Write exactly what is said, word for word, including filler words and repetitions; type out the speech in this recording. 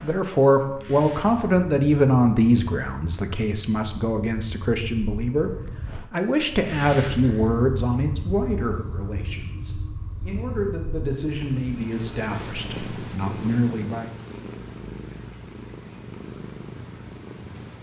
Therefore, while confident that even on these grounds the case must go against a Christian believer, I wish to add a few words on its wider relations, in order that the decision may be established, not merely by